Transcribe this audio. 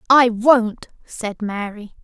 "I won't," said Mary.